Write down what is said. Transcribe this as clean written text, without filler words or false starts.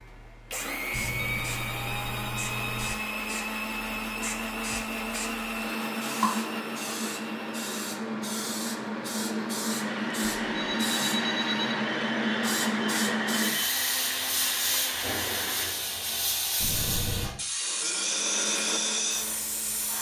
(no speech)